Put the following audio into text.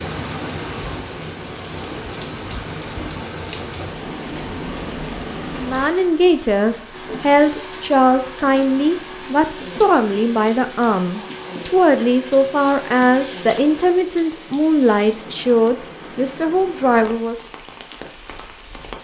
Manengagers held Charles kindly but firmly by the arm, towardly so far as the intermittent moonlight showed. Mr. Hoopdriver was